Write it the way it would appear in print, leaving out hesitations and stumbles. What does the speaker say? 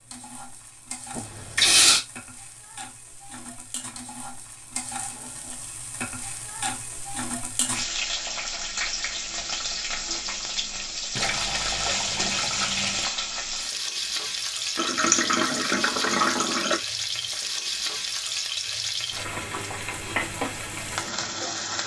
(no speech)